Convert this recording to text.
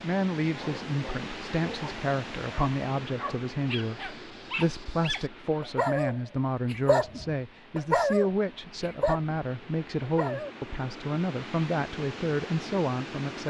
Man leaves his imprint, stamps his character upon the objects of his handiwork. This plastic force of man, as the modern jurists say, is the seal which, set upon matter, makes it holy, will pass to another, from that to a third, and so on, from etc.